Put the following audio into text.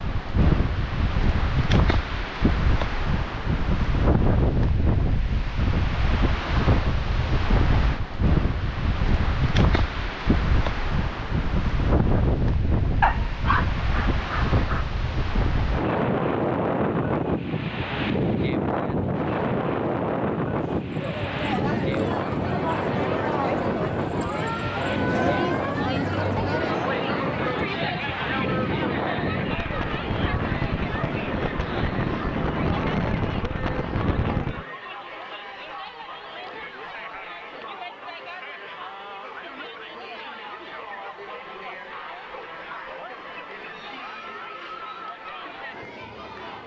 (no speech)